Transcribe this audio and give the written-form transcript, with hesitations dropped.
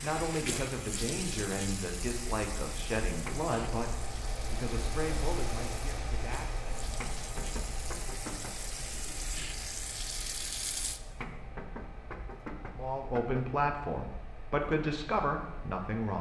not only because of the danger and the dislike of shedding blood, but because a stray bullet might hit the back. Small open platform, but could discover nothing wrong.